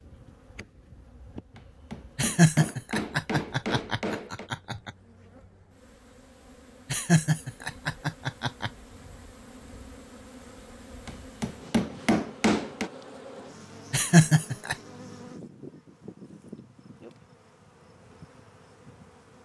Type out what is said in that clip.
(no speech)